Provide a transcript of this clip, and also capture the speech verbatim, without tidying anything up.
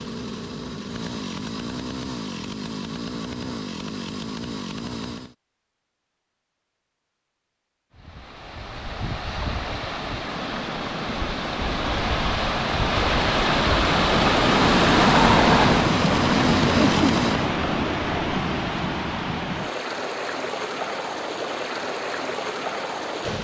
(no speech)